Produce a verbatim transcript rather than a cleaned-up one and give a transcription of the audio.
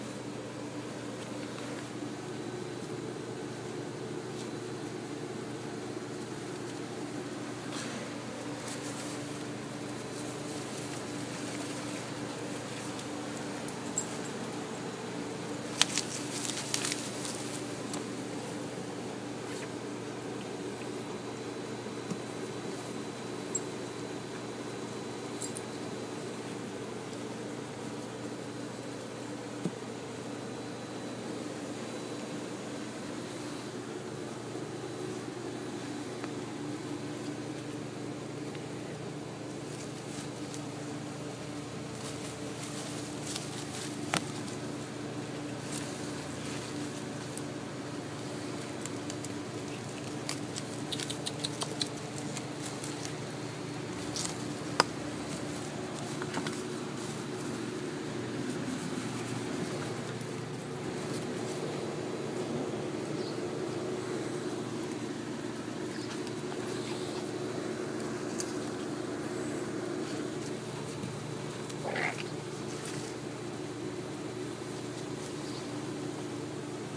(no speech)